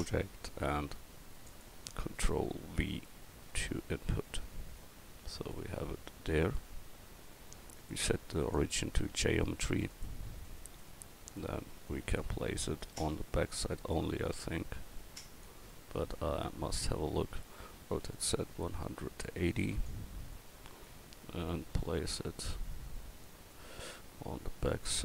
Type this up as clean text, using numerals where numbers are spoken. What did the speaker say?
project and Control V to input. So we have it there. We set the origin to geometry. Then we can place it on the backside only, I think. But I must have a look. Rotate set 180 and place it on the backside.